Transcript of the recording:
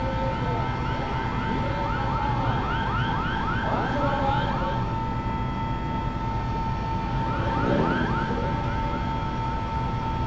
(no speech)